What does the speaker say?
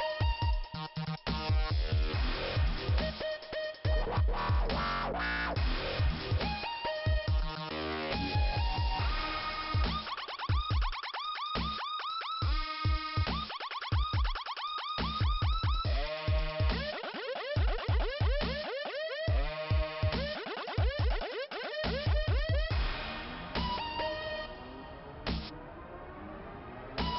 (no speech)